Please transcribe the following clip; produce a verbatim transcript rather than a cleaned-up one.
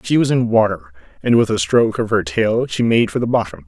She was in water, and with a stroke of her tail, she made for the bottom.